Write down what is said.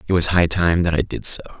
It was high time that I did so.